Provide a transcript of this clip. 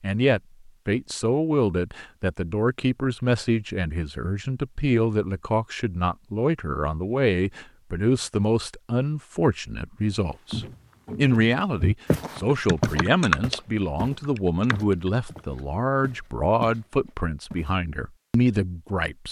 And yet fate so willed it that the doorkeeper's message and his urgent appeal that Lecoq should not loiter on the way produced the most unfortunate results. In reality, social preeminence belonged to the woman who had left the large, broad footprints behind her. Me the gripes